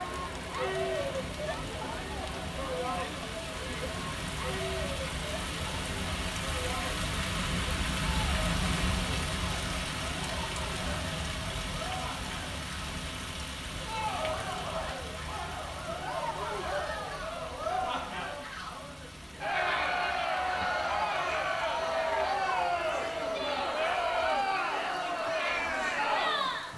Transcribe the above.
(no speech)